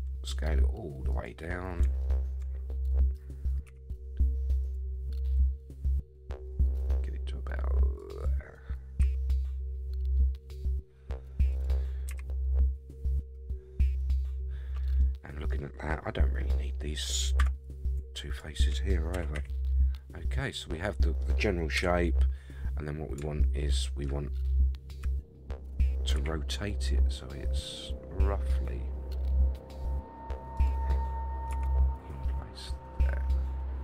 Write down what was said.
scale it all the way down. Get it to about there. And looking at that, I don't really need these two faces here either. Okay, so we have the general shape, and then what we want is we want to rotate it so it's roughly